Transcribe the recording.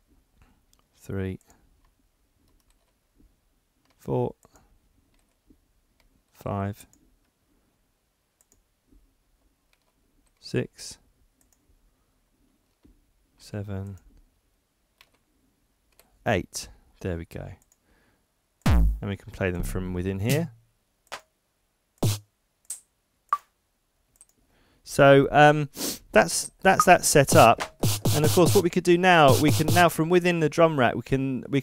3, 4, 5, 6, 7, 8. There we go. And we can play them from within here. So that's that set up. And of course, what we could do now, we can now from within the drum rack, we can